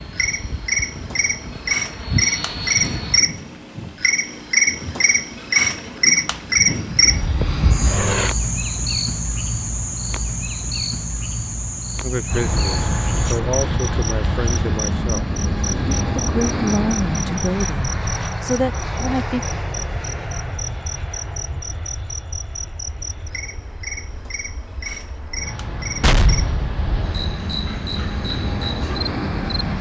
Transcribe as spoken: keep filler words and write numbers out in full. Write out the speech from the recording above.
With business, but also to my friends and myself. A great longing to go there, so that when I think